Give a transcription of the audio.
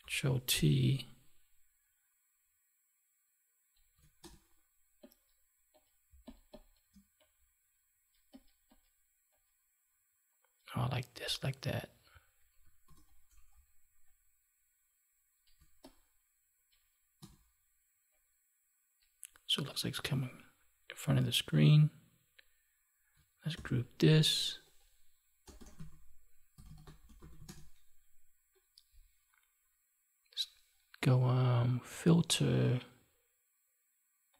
show t like this, like that. So it looks like it's coming in front of the screen. Let's group this. Let's go filter